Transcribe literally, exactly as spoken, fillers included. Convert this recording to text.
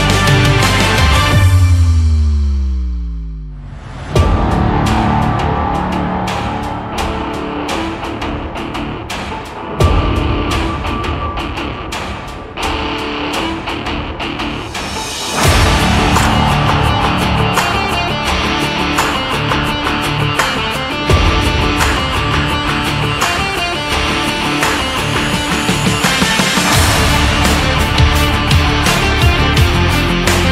(no speech)